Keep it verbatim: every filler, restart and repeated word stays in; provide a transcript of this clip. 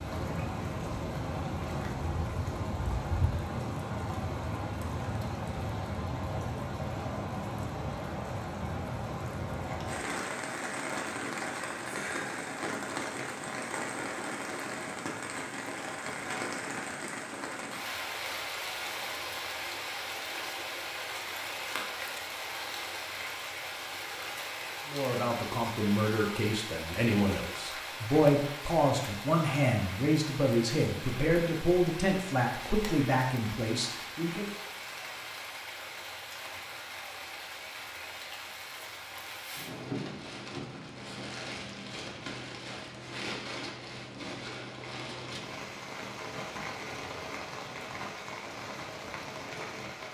More about the Compton murder case than anyone else. Boyd paused with one hand raised above his head, prepared to pull the tent flap quickly back in place.